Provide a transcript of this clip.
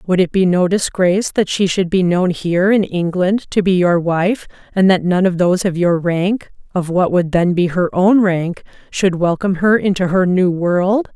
Would it be no disgrace that she should be known here in England to be your wife, and that none of those of your rank, of what would then be her own rank, should welcome her into her new world?